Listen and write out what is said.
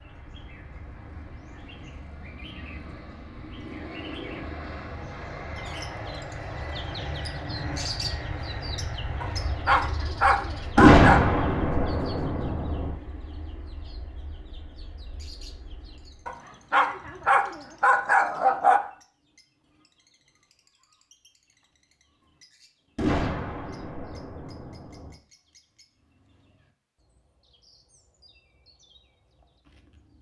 (no speech)